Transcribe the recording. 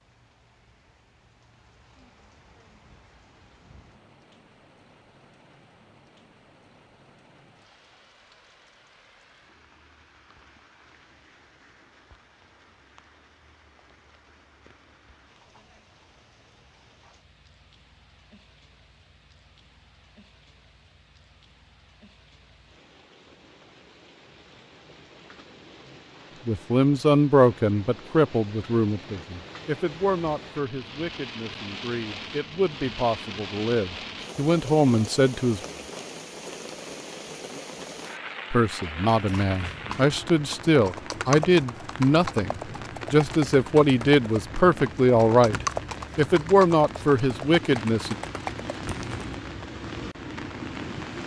With limbs unbroken, but crippled with rheumatism. If it were not for his wickedness and greed, it would be possible to live. He went home and said to his person, not a man. I stood still. I did nothing, just as if what he did was perfectly all right. If it were not for his wickedness,